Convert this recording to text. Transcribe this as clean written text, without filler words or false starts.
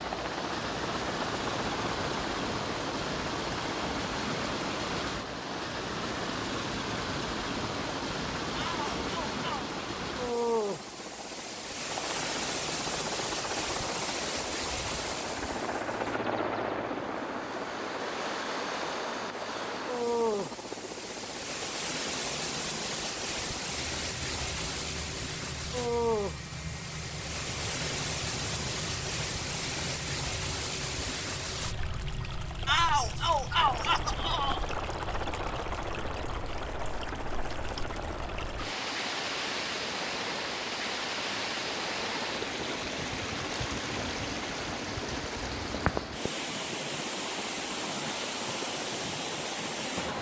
(no speech)